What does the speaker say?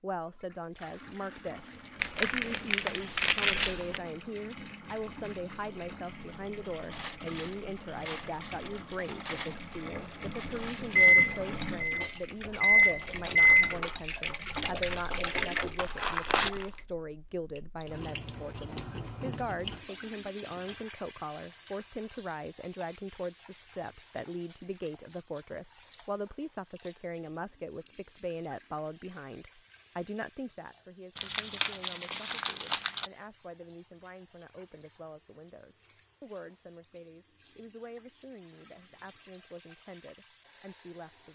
"Well," said Dantes, "mark this. If you refuse at least to come and stay as I am here, I will someday hide myself behind the door, and when you enter I will dash out your brains with this spear." But the Parisian world is so strange that even all this might not have won attention, had there not been connected with it a mysterious story gilded by an immense fortune. His guards, taking him by the arms and coat collar, forced him to rise and dragged him towards the steps that lead to the gate of the fortress, while the police officer carrying a musket with fixed bayonet followed behind. I do not think that, for he has complained of feeling almost suffocated, and asked why the Venetian blinds were not opened as well as the windows. "A word," said Mercedes. "It was a way of assuring me that his absence was intended," and she left the